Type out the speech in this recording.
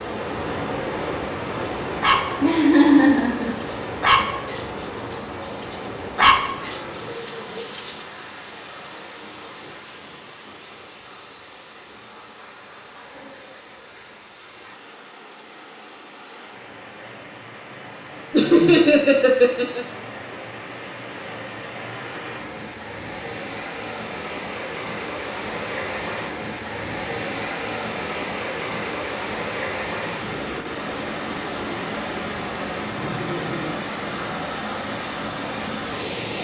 (no speech)